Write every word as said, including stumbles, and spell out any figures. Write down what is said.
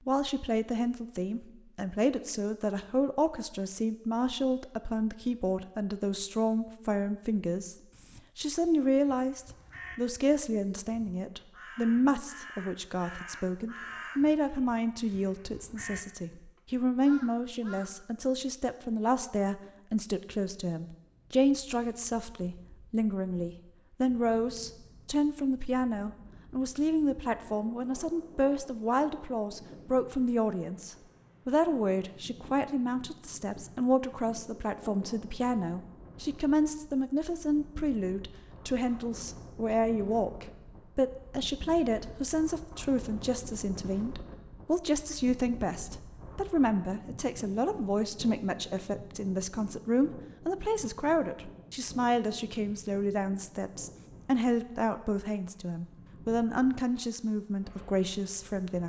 while she played the Handel theme, and played it so that a whole orchestra seemed marshalled upon the keyboard under those strong, firm fingers, she suddenly realized, though scarcely understanding it, the must of which Garth had spoken, and made up her mind to yield to its necessity. He remained motionless until she stepped from the last stair and stood close to him. Jane struck it softly, lingeringly, then rose, turned from the piano, and was leaving the platform when a sudden burst of wild applause broke from the audience. Without a word, she quietly mounted the steps and walked across the platform to the piano. She commenced the magnificent prelude to Handel's Where'er You Walk. But as she played it, her sense of truth and justice intervened. Well, just as you think best. But remember, it takes a lot of voice to make much effect in this concert room, and the place is crowded. She smiled as she came slowly down the steps, and held out both hands to him, with an unconscious movement of gracious friendliness.